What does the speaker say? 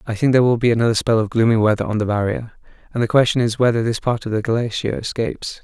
I think there will be another spell of gloomy weather on the barrier, and the question is whether this part of the glacier escapes.